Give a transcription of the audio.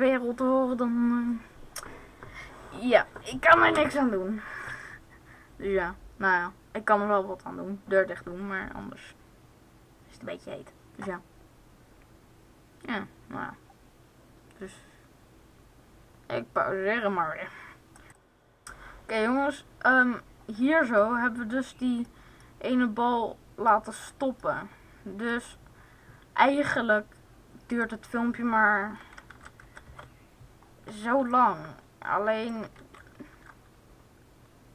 wereld hoor, dan... ja, ik kan er niks aan doen. Dus ja, nou ja, ik kan er wel wat aan doen. Deur dicht doen, maar anders is het een beetje heet. Dus ja. Ja, nou ja. Dus ik pauzeer hem maar weer. Oké, jongens, hier zo hebben we dus die ene bal laten stoppen. Dus eigenlijk duurt het filmpje maar zo lang. Alleen